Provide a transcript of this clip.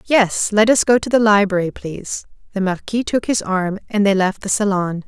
"Yes, let us go to the library, please." The Marquis took his arm, and they left the salon.